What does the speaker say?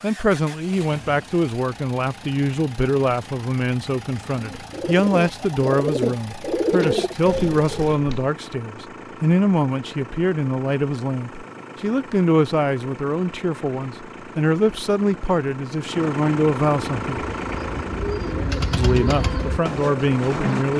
Then presently he went back to his work and laughed the usual bitter laugh of a man so confronted. He unlatched the door of his room, heard a stealthy rustle on the dark stairs, and in a moment she appeared in the light of his lamp. She looked into his eyes with her own cheerful ones, and her lips suddenly parted as if she were going to avow something. Easily enough, the front door being open nearly